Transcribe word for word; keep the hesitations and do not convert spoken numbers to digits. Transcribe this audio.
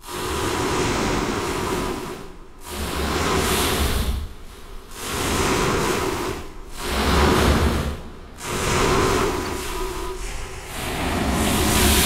(no speech)